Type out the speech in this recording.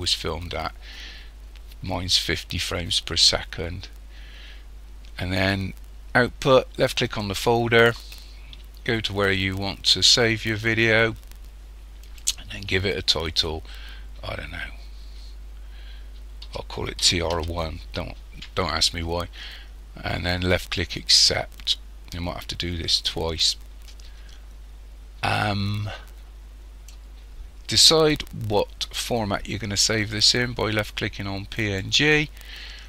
was filmed at. Mine's 50 frames per second. And then output, left click on the folder, go to where you want to save your video, and then give it a title. I don't know, I'll call it TR1, don't ask me why. And then left click accept. You might have to do this twice. Decide what format you're going to save this in by left clicking on PNG,